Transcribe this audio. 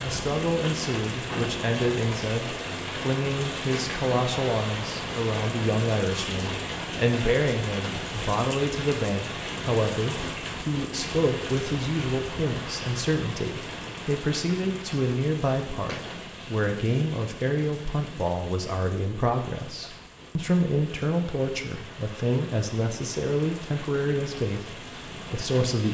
A struggle ensued, which ended in Zeb flinging his colossal arms around the young Irishman and bearing him bodily to the bank. However, he spoke with his usual coolness and certainty. They proceeded to a nearby park, where a game of aerial punt ball was already in progress. From internal torture, a thing as necessarily temporary as faith, the source of the